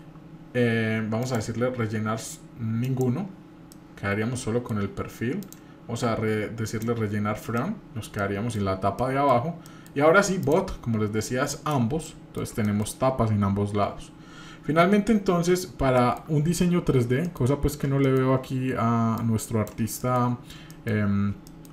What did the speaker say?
Vamos a decirle rellenar ninguno. Quedaríamos solo con el perfil. Vamos a decirle rellenar front. Nos quedaríamos sin la tapa de abajo. Y ahora sí, bot, como les decía, es ambos. Entonces tenemos tapas en ambos lados. Finalmente, entonces, para un diseño 3D, cosa pues que no le veo aquí a nuestro artista